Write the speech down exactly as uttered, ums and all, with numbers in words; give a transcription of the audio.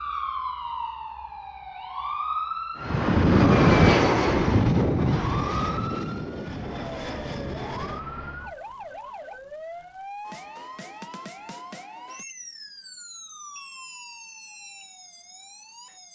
(no speech)